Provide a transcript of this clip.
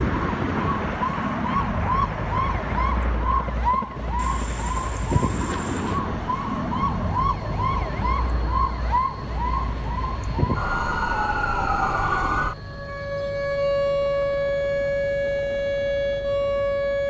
(no speech)